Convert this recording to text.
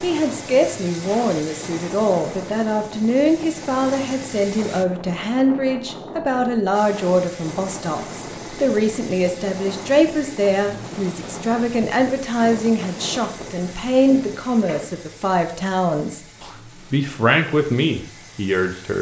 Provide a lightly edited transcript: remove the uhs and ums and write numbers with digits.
He had scarcely worn the suit at all, but that afternoon his father had sent him over to Hanbridge about a large order from Bostocks, the recently established drapers there, whose extravagant advertising had shocked and pained the commerce of the Five Towns. "Be frank with me," he urged her.